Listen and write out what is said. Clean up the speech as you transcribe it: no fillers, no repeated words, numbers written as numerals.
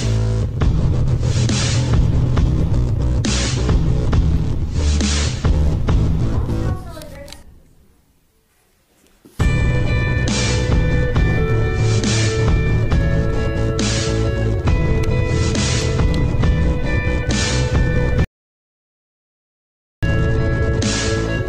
(no speech)